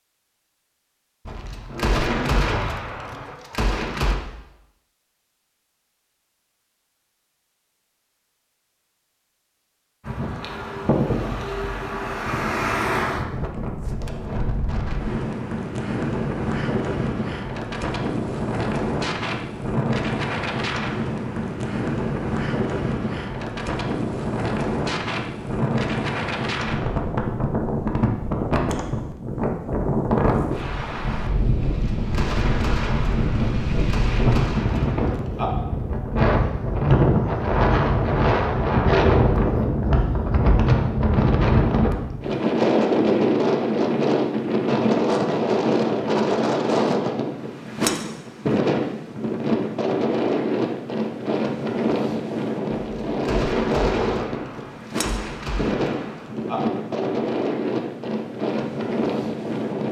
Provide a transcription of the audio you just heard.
(no speech)